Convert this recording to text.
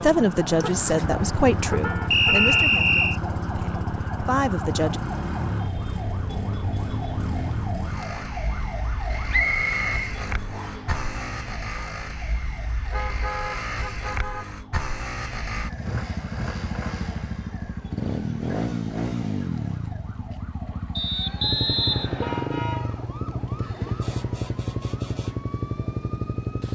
7 of the judges said that was quite true. Then Mr. Hampton was called to the panel. 5 of the judges...